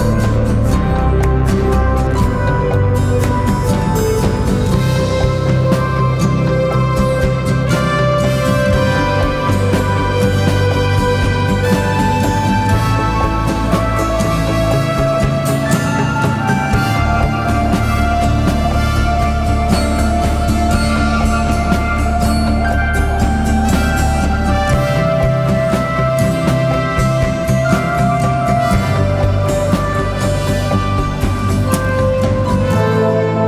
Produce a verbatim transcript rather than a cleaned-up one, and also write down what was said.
(no speech)